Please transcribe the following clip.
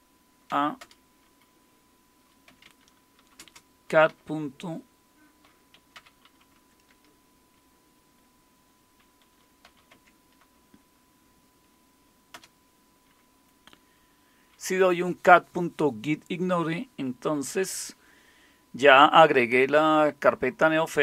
a Si doy un cat.gitignore, entonces ya agregué la carpeta neofex